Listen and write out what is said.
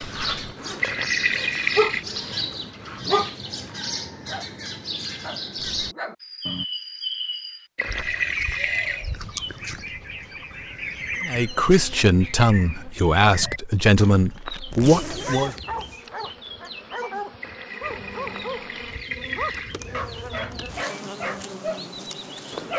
A Christian tongue, you asked, gentlemen. What was...